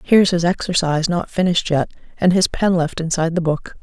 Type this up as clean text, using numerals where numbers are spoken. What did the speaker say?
Here's his exercise not finished yet, and his pen left inside the book.